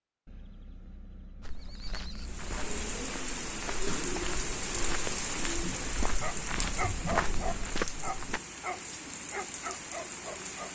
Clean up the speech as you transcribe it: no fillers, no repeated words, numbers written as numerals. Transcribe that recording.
(no speech)